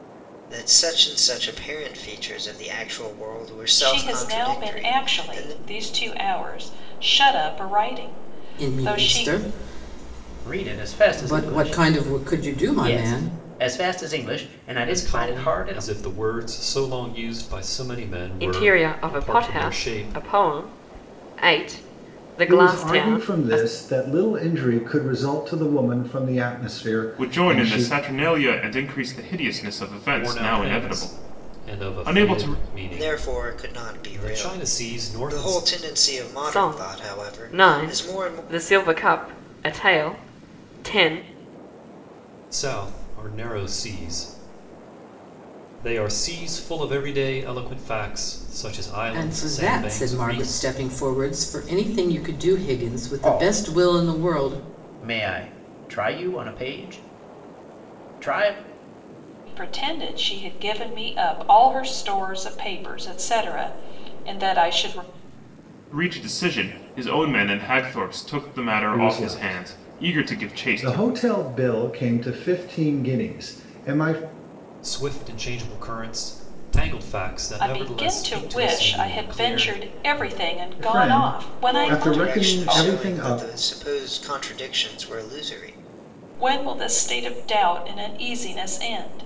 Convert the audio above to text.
that such and such apparent features of the actual world were self-contradictory. She has now been actually, these 2 hours, shut up or writing. In the Easter? Read it as fast as English. What kind of work could you do, my man? As fast as English, and I didn't find it hard at all. As if the words so long used by so many men were, Interior of a pothouse, a poem. 8. The glass town. It was argued from this that little injury could result to the woman from the atmosphere. Would join in the Saturnalia and increase the hideousness of events now inevitable. And of unable to meaning. Therefore, it could not be real. China sees north. The whole tendency of modern thought, however, 9. Is more and more. The silver cup, a tale. 10. South are narrow seas. They are seas full of everyday eloquent facts, such as islands, and for that, said Margaret, stepping forwards, for anything you could do, Higgins, with the best will in the world. May I try you on a page? Try it. Pretended she had given me up all her stores of papers, etc., and that I should reach a decision. His own men and Hagthorpe's took the matter off his hands, eager to give chase. The hotel bill came to 15 guineas, and my swift and changeable currents, tangled facts that I begin to wish I had ventured everything and gone off when I after reckoning everything up. The supposed contradictions were illusory. When will this state of doubt and uneasiness end?